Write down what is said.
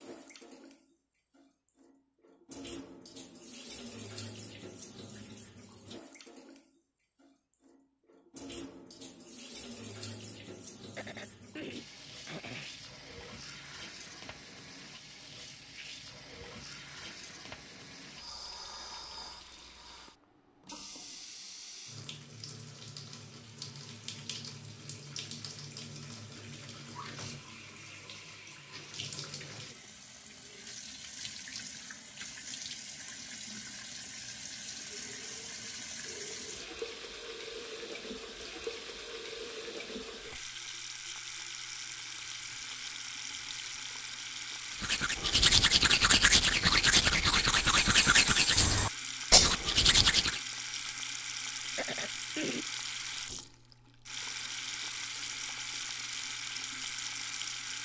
(no speech)